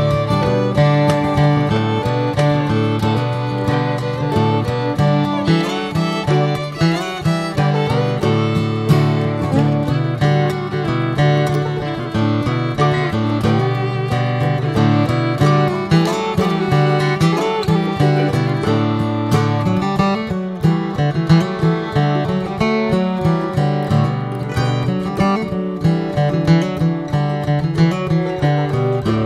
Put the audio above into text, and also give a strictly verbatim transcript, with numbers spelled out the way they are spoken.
(no speech)